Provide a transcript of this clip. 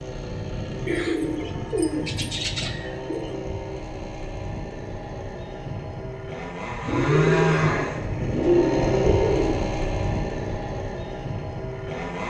(no speech)